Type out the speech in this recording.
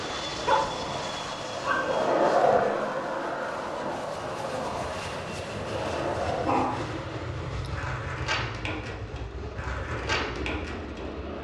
(no speech)